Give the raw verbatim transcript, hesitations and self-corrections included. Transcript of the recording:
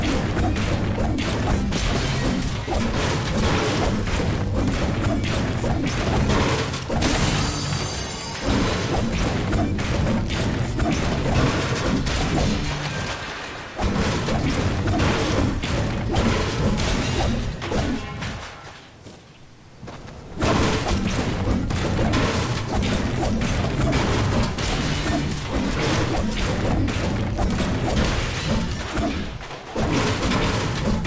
(no speech)